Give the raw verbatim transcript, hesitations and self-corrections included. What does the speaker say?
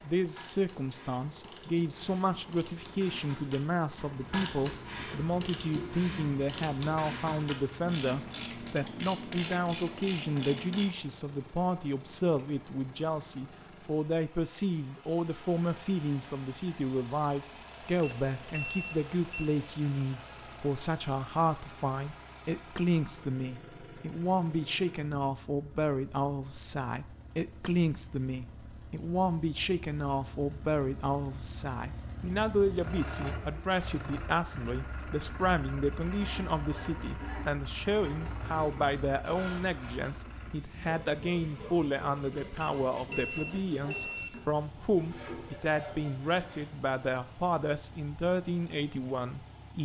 This circumstance gave so much gratification to the mass of the people, the multitude thinking they had now found a defender, that not without occasion the judicious of the party observed it with jealousy, for they perceived all the former feelings of the city revived. Go back and keep the good place you need, for such are hard to find. It clings to me. It won't be shaken off or buried out of sight. It clings to me. It won't be shaken off or buried out of sight. Rinaldo degli Albizzi addressed the assembly, describing the condition of the city, and showing how by their own negligence it had again fallen under the power of the plebeians, from whom it had been wrested by their fathers in thirteen eighty-one.